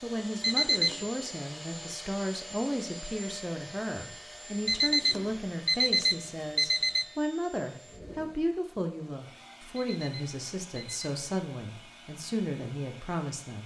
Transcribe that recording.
But when his mother assures him that the stars always appear so to her, and he turns to look in her face, he says, "Why, Mother, how beautiful you look," affording them his assistance so suddenly and sooner than he had promised them.